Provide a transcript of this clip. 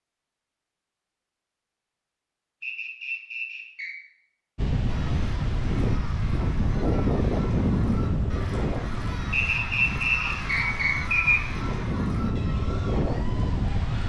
(no speech)